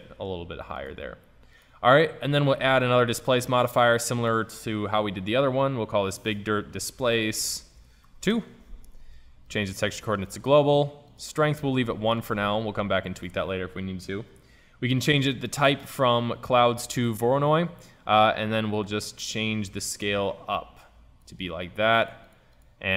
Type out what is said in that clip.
a little bit higher there. All right, and then we'll add another displace modifier similar to how we did the other one. We'll call this big dirt displace 2. Change the texture coordinates to global. Strength we'll leave at 1 for now. We'll come back and tweak that later if we need to. We can change the type from clouds to Voronoi, and then we'll just change the scale up to be like that.